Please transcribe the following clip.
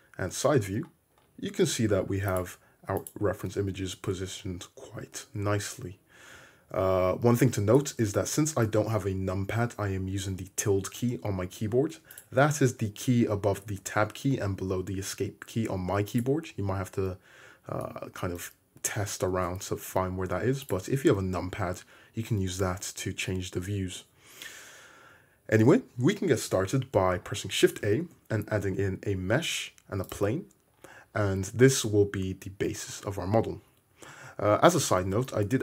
and side view, you can see that we have our reference images positioned quite nicely. One thing to note is that since I don't have a numpad, I am using the tilde key on my keyboard. That is the key above the tab key and below the escape key on my keyboard. You might have to kind of test around to find where that is, but if you have a numpad, you can use that to change the views. Anyway, we can get started by pressing Shift A and adding in a mesh and a plane, and this will be the basis of our model. As a side note, I did